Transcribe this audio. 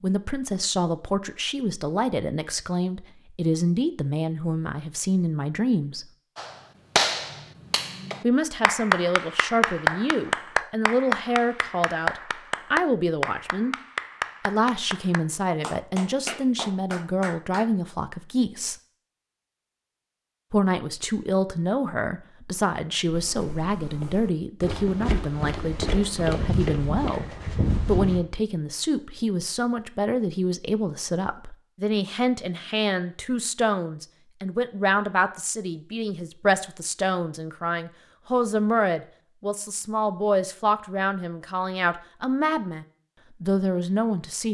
When the princess saw the portrait, she was delighted and exclaimed, "It is indeed the man whom I have seen in my dreams." "We must have somebody a little sharper than you." And the little hare called out, "I will be the watchman." At last she came in sight of it, and just then she met a girl driving a flock of geese. Poor Knight was too ill to know her. Besides, she was so ragged and dirty that he would not have been likely to do so had he been well. But when he had taken the soup, he was so much better that he was able to sit up. Then he hent in hand 2 stones, and went round about the city, beating his breast with the stones, and crying, "Ho Zimurid," whilst the small boys flocked round him, calling out, "A madman!" though there was no one to see